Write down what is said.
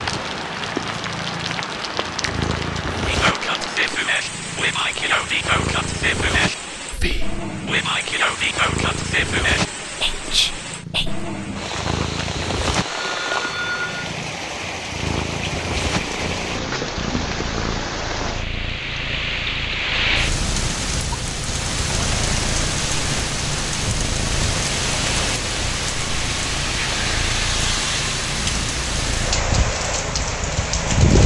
(no speech)